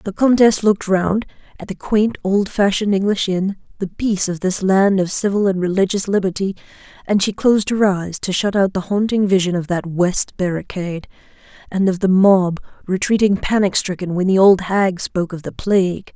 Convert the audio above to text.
The Comtesse looked round at the quaint old-fashioned English inn, the peace of this land of civil and religious liberty, and she closed her eyes to shut out the haunting vision of that west barricade, and of the mob retreating panic-stricken when the old hag spoke of the plague.